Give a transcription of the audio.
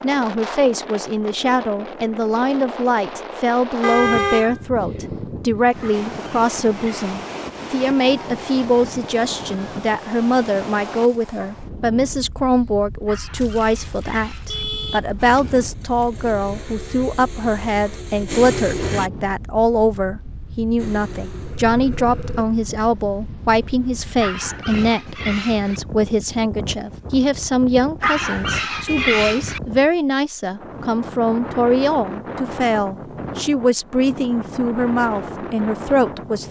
Now her face was in the shadow, and the line of light fell below her bare throat, directly across her bosom. Thea made a feeble suggestion that her mother might go with her, but Mrs. Kronborg was too wise for that. But about this tall girl who threw up her head and glittered like that all over, he knew nothing. Johnny dropped on his elbow, wiping his face and neck and hands with his handkerchief. He have some young cousins, 2 boys, very nice, come from Torreon to fail. She was breathing through her mouth and her throat was